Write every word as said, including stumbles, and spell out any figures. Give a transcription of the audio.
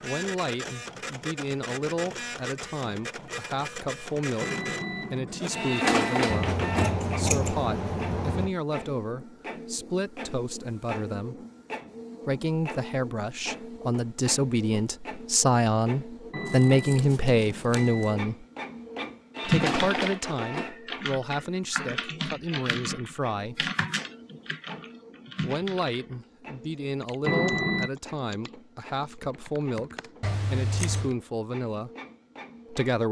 When light, beat in a little at a time, a half cup full milk, and a teaspoonful of vanilla. Serve hot. If any are left over, split, toast, and butter them. Breaking the hairbrush on the disobedient scion, then making him pay for a new one. Take a part at a time, roll half an inch thick, cut in rings, and fry. When light, beat in a little at a time, a half cup full milk, and a teaspoonful of vanilla, together